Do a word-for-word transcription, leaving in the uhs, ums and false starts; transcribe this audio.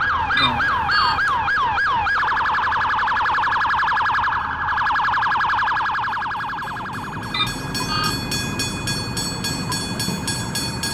(no speech)